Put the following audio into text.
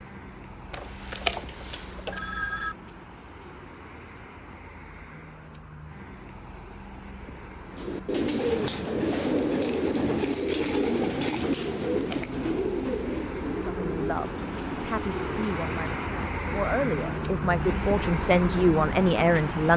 Happy to see you on my or earlier, if my good fortune sends you on any errand to London.